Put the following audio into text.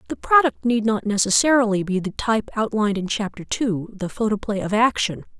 The product need not necessarily be the type outlined in Chapter 2, the photoplay of action.